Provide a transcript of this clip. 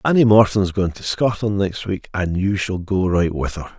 Annie Morton's going to Scotland next week, and you shall go right with her.